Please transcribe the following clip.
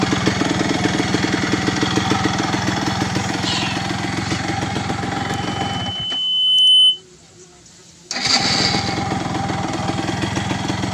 (no speech)